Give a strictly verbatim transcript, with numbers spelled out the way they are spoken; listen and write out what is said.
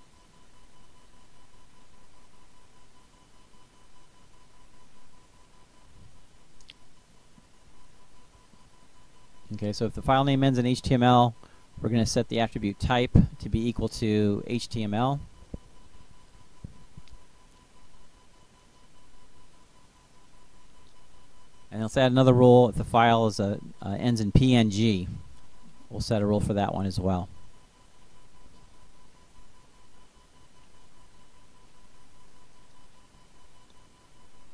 Okay, so if the file name ends in H T M L, we're going to set the attribute type to be equal to H T M L. And let's add another rule if the file is a, uh, ends in P N G. We'll set a rule for that one as well.